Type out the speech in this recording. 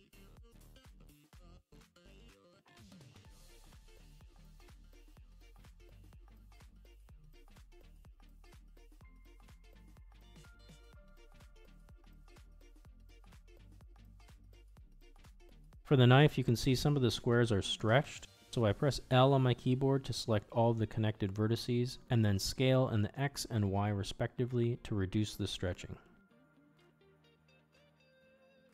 For the knife, you can see some of the squares are stretched, so I press L on my keyboard to select all of the connected vertices, and then scale in the X and Y respectively to reduce the stretching.